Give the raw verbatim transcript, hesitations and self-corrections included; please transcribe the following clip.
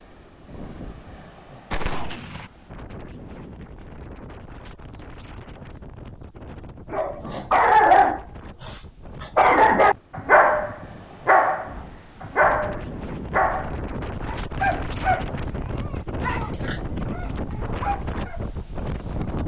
(no speech)